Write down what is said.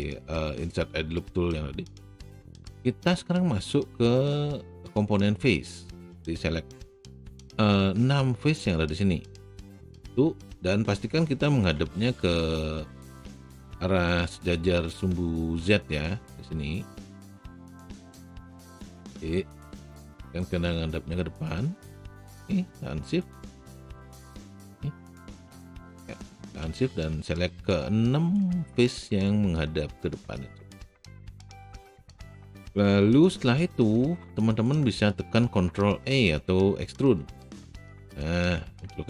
insert add loop tool yang tadi. Kita sekarang masuk ke komponen face, di select 6 face yang ada di sini tuh, dan pastikan kita menghadapnya ke arah sejajar sumbu Z ya, di sini. Oke, kan kita menghadapnya ke depan. Oke, tahan shift. Ya, tahan shift dan select ke 6 face yang menghadap ke depan itu. Lalu setelah itu teman-teman bisa tekan Ctrl A atau extrude. Nah, untuk